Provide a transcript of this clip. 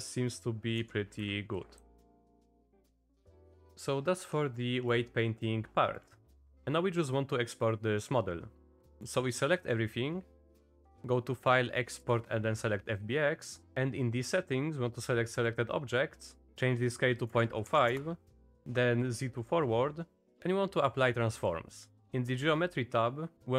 seems to be pretty good. So that's for the weight painting part. And now we just want to export this model. So we select everything, go to File, Export, and then select FBX. And in these settings, we want to select Selected Objects, change the scale to 0.05, then Z to Forward, and we want to apply transforms. In the Geometry tab, we